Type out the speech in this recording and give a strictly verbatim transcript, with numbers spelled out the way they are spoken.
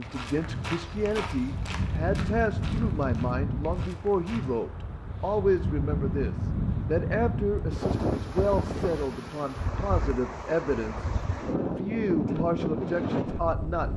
against Christianity had passed through my mind long before he wrote. Always remember this, that after a system is well settled upon positive evidence, few partial objections ought not